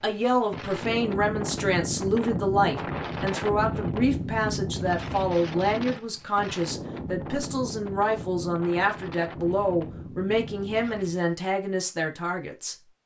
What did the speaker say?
A yell of profane remonstrance saluted the light, and throughout the brief passage that followed Lanyard was conscious that pistols and rifles on the after deck below were making him and his antagonist their targets.